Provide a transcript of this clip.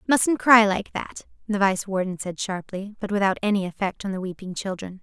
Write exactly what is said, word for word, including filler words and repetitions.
"Mustn't cry like that," the vice warden said sharply, but without any effect on the weeping children.